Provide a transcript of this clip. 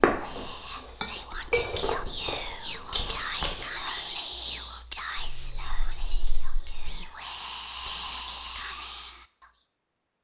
They want to kill you. You will die slowly. You will die slowly. Beware. Death is coming.